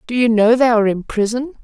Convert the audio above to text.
Do you know they are in prison?